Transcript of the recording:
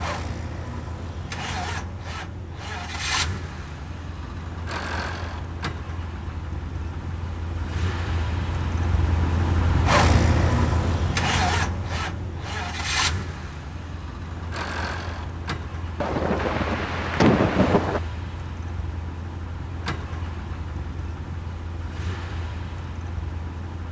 (no speech)